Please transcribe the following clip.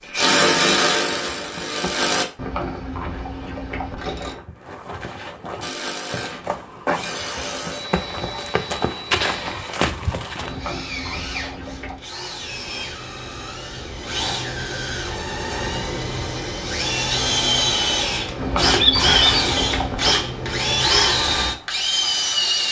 (no speech)